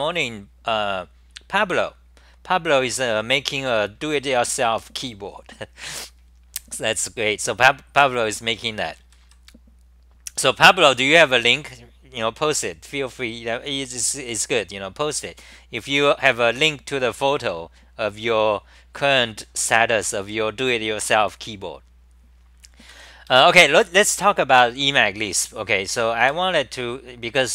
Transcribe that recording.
Morning, Pablo. Pablo is making a do-it-yourself keyboard. So that's great. So Pablo is making that. So Pablo, do you have a link? Post it. Feel free. It's good. Post it. If you have a link to the photo of your current status of your do-it-yourself keyboard. Okay, let's talk about Emac Lisp. Okay, so I wanted to, because